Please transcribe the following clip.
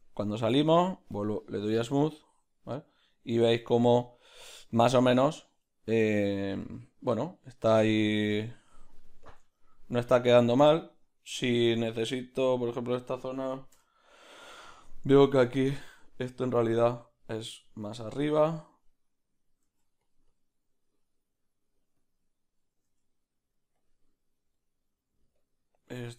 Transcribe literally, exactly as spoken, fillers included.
Cuando salimos, vuelvo, le doy a Smooth, ¿vale? Y veis cómo más o menos, eh, bueno, está ahí, no está quedando mal. Si necesito, por ejemplo, esta zona, veo que aquí esto en realidad es más arriba. Esto